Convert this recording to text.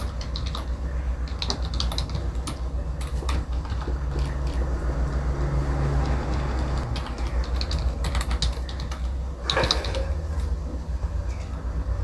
(no speech)